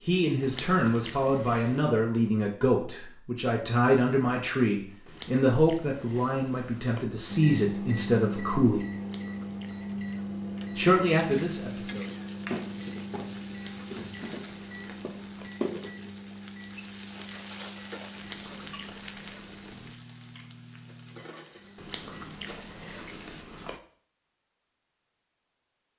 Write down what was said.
He in his turn was followed by another leading a goat, which I tied under my tree, in the hope that the lion might be tempted to seize it instead of Cooley. Shortly after this episode,